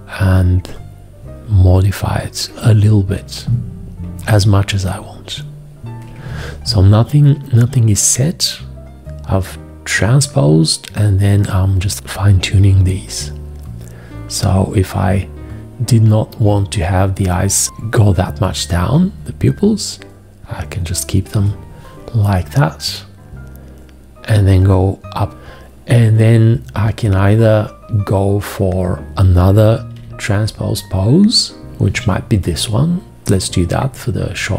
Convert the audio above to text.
and modify it a little bit, as much as I want. So nothing is set. I've transposed, and then I'm just fine-tuning these. So if I did not want to have the eyes go that much down, the pupils, I can just keep them like that and then go up. And then I can either go for another transposed pose, which might be this one. Let's do that for the short